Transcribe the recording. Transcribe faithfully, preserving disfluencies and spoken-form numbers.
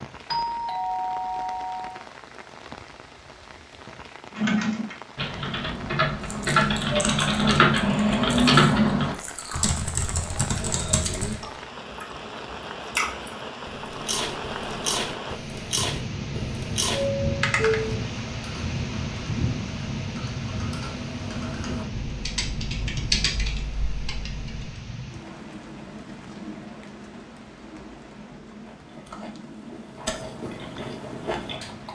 (no speech)